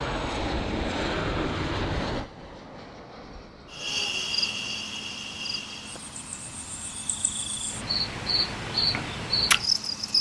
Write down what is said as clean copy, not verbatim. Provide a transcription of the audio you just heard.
(no speech)